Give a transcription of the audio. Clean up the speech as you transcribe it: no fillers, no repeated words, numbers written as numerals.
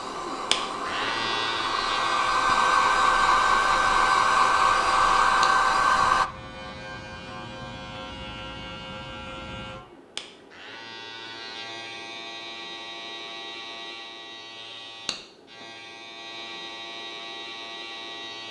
(no speech)